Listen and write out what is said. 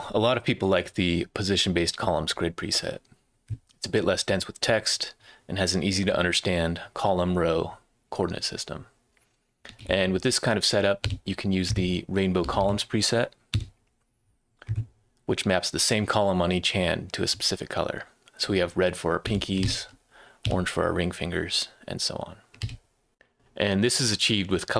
A lot of people like the position-based columns grid preset. It's a bit less dense with text and has an easy to understand column row coordinate system. And with this kind of setup, you can use the rainbow columns preset, which maps the same column on each hand to a specific color. So we have red for our pinkies, orange for our ring fingers, and so on. And this is achieved with color